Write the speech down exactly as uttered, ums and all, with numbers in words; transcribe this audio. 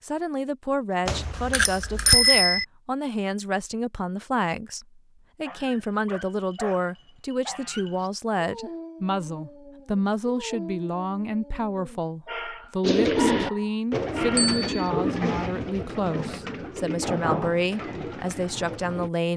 Suddenly the poor wretch felt a gust of cold air on the hands resting upon the flags. It came from under the little door to which the two walls led. Muzzle. The muzzle should be long and powerful. The lips clean, fitting the jaws moderately close, said Mister Melbury, as they struck down the lane